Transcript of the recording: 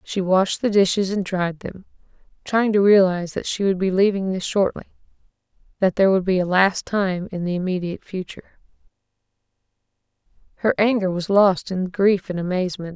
She washed the dishes and dried them, trying to realize that she would be leaving this shortly, that there would be a last time in the immediate future. Her anger was lost in grief and amazement